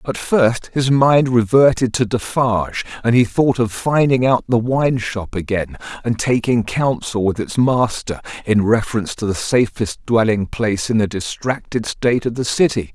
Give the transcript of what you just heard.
At first his mind reverted to Defarge, and he thought of finding out the wine shop again, and taking counsel with its master in reference to the safest dwelling place in the distracted state of the city.